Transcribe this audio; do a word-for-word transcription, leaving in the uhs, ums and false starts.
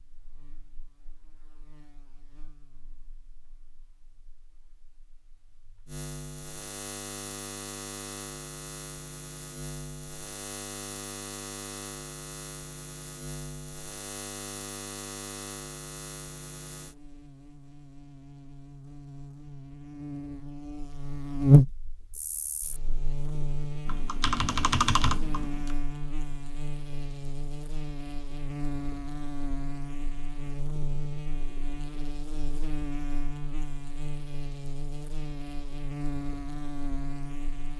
(no speech)